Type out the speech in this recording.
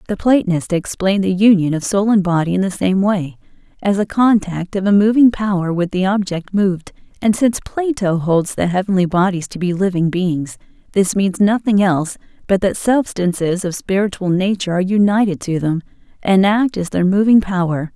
The Platonists explained the union of soul and body in the same way, as a contact of a moving power with the object moved, and since Plato holds the heavenly bodies to be living beings, this means nothing else but that substances of spiritual nature are united to them and act as their moving power.